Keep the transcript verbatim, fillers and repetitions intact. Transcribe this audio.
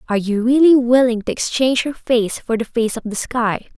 Are you really willing to exchange your face for the face of the sky?